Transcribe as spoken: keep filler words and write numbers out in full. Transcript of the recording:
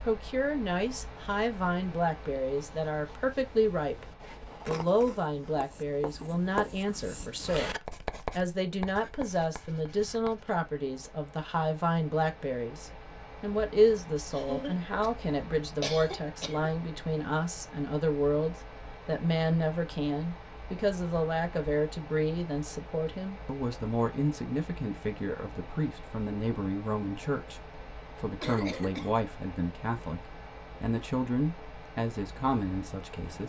Procure nice high vine blackberries that are perfectly ripe. The low vine blackberries will not answer for syrup, as they do not possess the medicinal properties of the high vine blackberries. And what is the soul, and how can it bridge the vortex lying between us and other worlds that man never can, because of the lack of air to breathe and support him? Was the more insignificant figure of the priest from the neighboring Roman church, for the colonel's late wife had been Catholic, and the children, as is common in such cases,